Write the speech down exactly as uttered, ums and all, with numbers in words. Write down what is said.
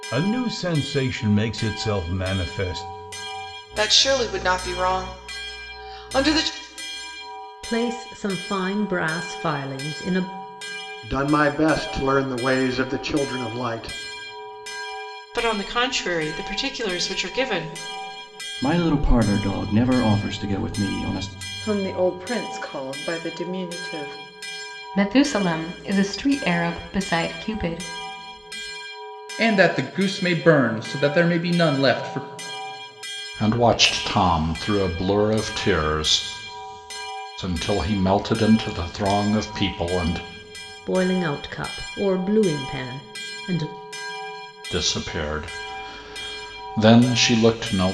A new sensation makes itself manifest. That surely would not be wrong. Under the... Place some fine brass filings in a... Done my best to learn the ways of the children of light. But on the contrary, the particulars which are given... My little parlor dog never offers to go with me on a... Whom the old prince called by the diminutive. Methusalem is a street Arab beside Cupid. And that the goose may burn, so that there may be none left for... And watched Tom through a blur of tears, until he melted into the throng of people and... Boiling out cup, or bluing pan, and... disappeared. Then she looked no